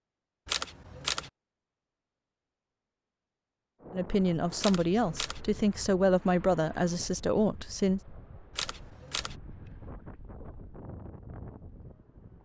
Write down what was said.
an opinion of somebody else, to think so well of my brother as a sister ought, since